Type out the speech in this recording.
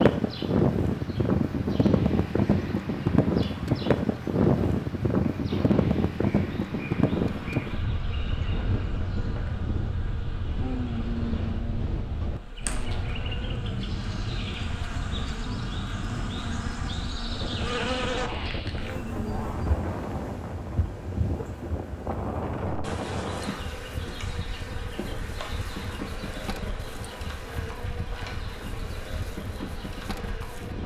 (no speech)